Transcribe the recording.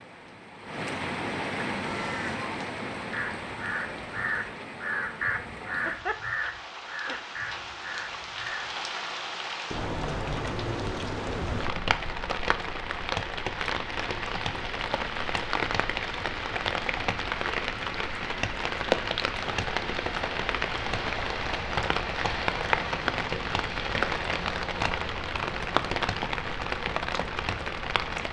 (no speech)